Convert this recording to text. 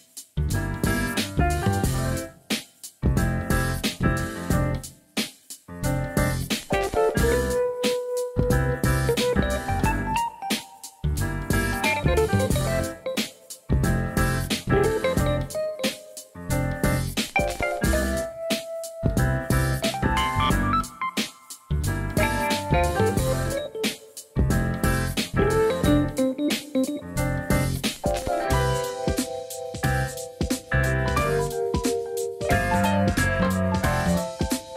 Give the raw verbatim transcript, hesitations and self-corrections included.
(no speech)